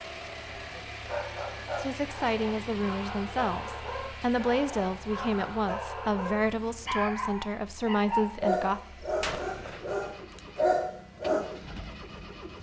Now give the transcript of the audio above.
Just as exciting as the rumors themselves, and the Blaisdells became at once a veritable storm center of surmises and gossip.